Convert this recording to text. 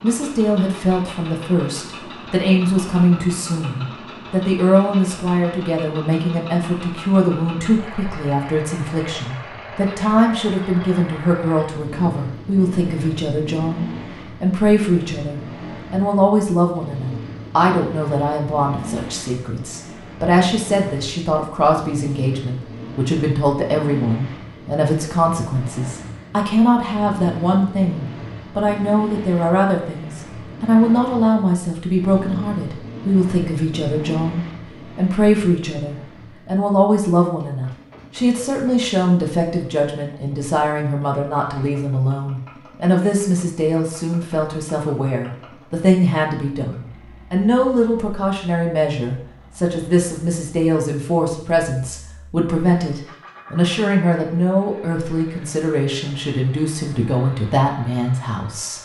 Mrs. Dale had felt from the first that Ames was coming too soon, that the Earl and the Squire together were making an effort to cure the wound too quickly after its infliction, that time should have been given to her girl to recover. "We will think of each other, John, and pray for each other, and will always love one another. I don't know that I am fond of such secrets." But as she said this, she thought of Crosby's engagement, which had been told to everyone, and of its consequences. "I cannot have that one thing, but I know that there are other things, and I will not allow myself to be broken-hearted. We will think of each other, John, and pray for each other, and will always love one another." She had certainly shown defective judgment in desiring her mother not to leave them alone, and of this Mrs. Dale soon felt herself aware. The thing had to be done, and no little precautionary measure, such as this of Mrs. Dale's enforced presence, would prevent it, and assuring her that no earthly consideration should induce him to go into that man's house.